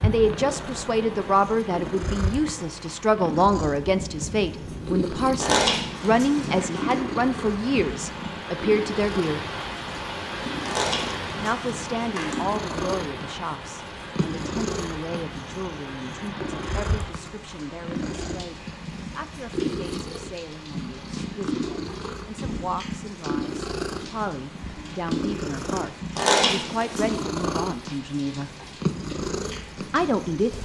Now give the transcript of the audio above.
and they had just persuaded the robber that it would be useless to struggle longer against his fate when the parson, running as he hadn't run for years, appeared to their rear. Notwithstanding all the glory of the shops, and the tempting array of the jewelry and trinkets of every description therein displayed, after a few days of sailing on the exquisite and some walks and drives, Polly, down deep in her heart, was quite ready to move on from Geneva. "I don't need it,"